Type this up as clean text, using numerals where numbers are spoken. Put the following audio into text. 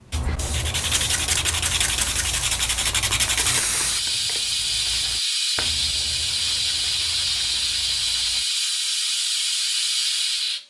(no speech)